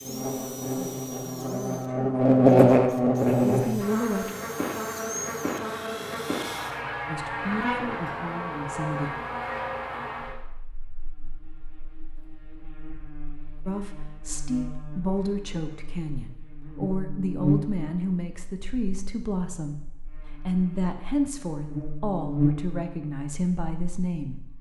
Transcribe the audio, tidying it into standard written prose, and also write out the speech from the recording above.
Rough, steep, boulder-choked canyon, or the old man who makes the trees to blossom, and that henceforth all were to recognize him by this name.